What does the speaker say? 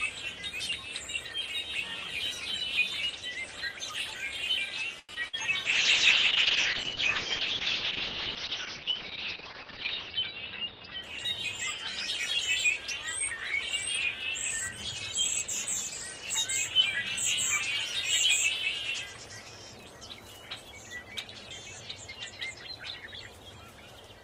(no speech)